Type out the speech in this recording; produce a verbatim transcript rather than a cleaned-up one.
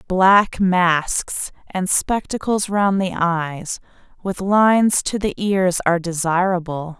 black masks and spectacles round the eyes, with lines to the ears are desirable.